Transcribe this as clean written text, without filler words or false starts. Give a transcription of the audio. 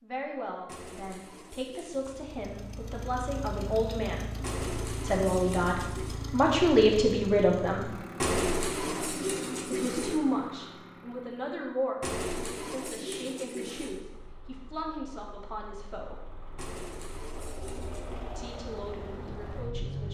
Very well, then take the silks to him with the blessing of an old man, said Lollygod, much relieved to be rid of them. It was too much, and with another roar, with a shake in his shoes, he flung himself upon his foe. Tito loaded with the reproaches which